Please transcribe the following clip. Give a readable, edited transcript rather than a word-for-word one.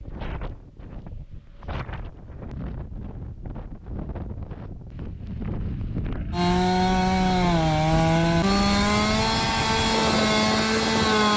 (no speech)